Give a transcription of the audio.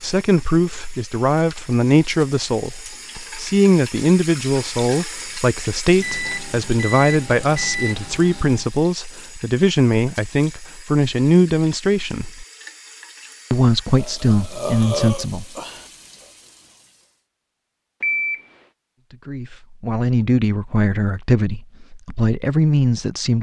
Second proof is derived from the nature of the soul, seeing that the individual soul, like the state, has been divided by us into 3 principles. The division may, I think, furnish a new demonstration. He was quite still and insensible to grief, while any duty required her activity, applied every means that seemed